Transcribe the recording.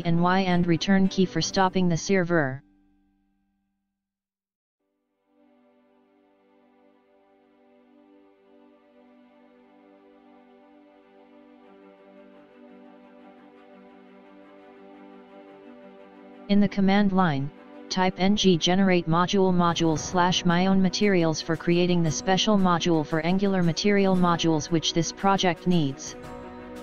and Y and return key for stopping the server. In the command line, type ng generate module/myownmaterials for creating the special module for Angular material modules which this project needs.